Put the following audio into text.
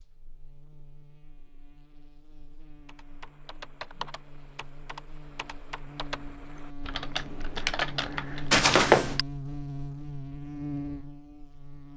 (no speech)